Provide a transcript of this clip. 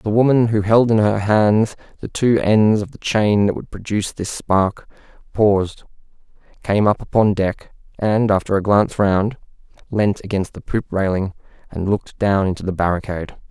The woman who held in her hands the two ends of the chain that would produce this spark paused, came up upon deck, and, after a glance round, leant against the poop railing and looked down into the barricade.